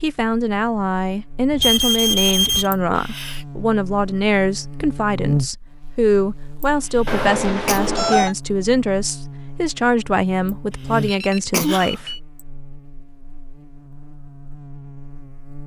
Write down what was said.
he found an ally in a gentleman named Jean-Roi, one of Laudonniere's confidants, who, while still professing fast adherence to his interests, is charged by him with plotting against his life.